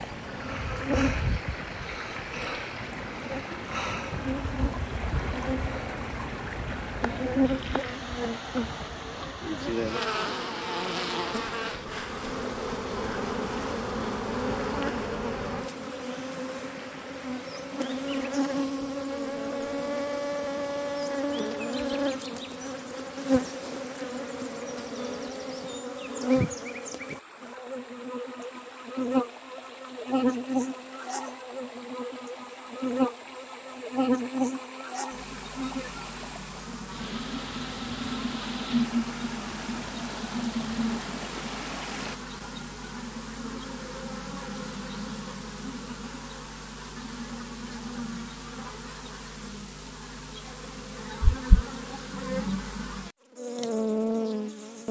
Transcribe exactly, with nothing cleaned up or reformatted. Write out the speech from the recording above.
You see that?